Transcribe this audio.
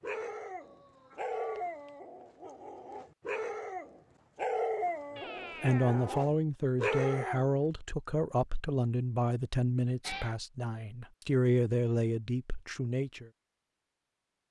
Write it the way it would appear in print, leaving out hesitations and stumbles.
And on the following Thursday, Harold took her up to London by the 10 minutes past 9. Exterior there lay a deep, true nature.